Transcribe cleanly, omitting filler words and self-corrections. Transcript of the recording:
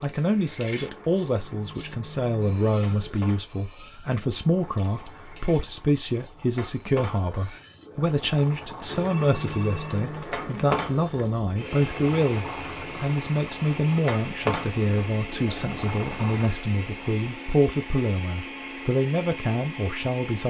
I can only say that all vessels which can sail and row must be useful, and for small craft, Port Hospitius is a secure harbour. The weather changed so unmercifully yesterday that Lovell and I both grew ill, and this makes me the more anxious to hear of our too sensible and inestimable Queen, Port of Palermo, for they never can or shall be